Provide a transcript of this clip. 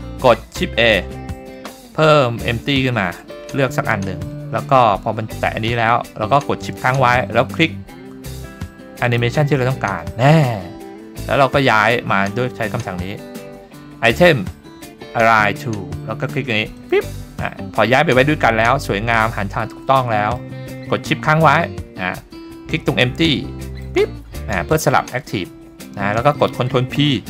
กดชิป A เพิ่ม empty ขึ้นมาเลือกสักอันหนึ่งแล้วก็พอมันแตะอันนี้แล้วเราก็กดชิปค้างไว้แล้วคลิกแอนิเมชันที่เราต้องการแล้วเราก็ย้ายมาด้วยใช้คำสั่งนี้ item align to แล้วก็คลิกอันนี้ปิ๊บพอย้ายไปไว้ด้วยกันแล้วสวยงามหันทางถูกต้องแล้วกดชิปค้างไว้คลิกตรง empty ปิ๊บเพื่อสลับ active แล้วก็กด Ctrl P